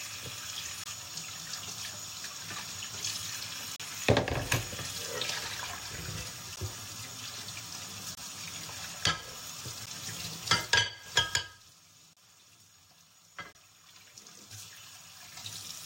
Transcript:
(no speech)